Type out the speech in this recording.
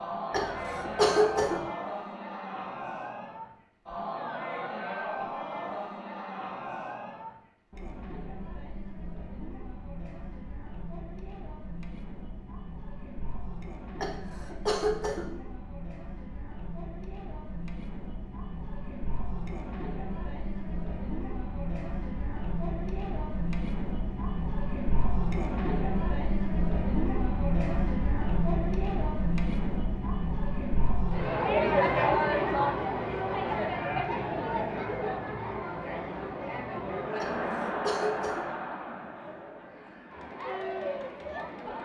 (no speech)